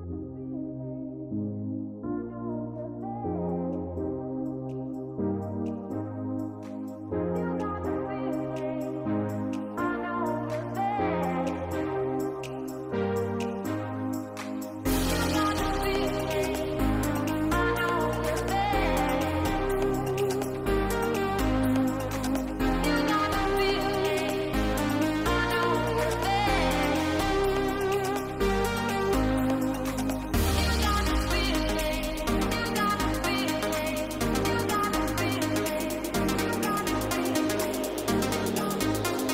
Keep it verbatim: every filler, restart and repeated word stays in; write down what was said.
(no speech)